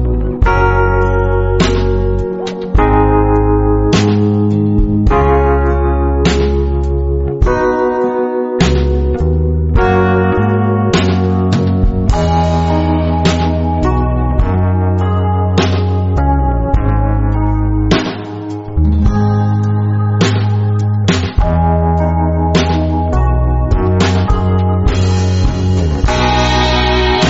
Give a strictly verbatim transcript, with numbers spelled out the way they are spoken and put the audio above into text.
(no speech)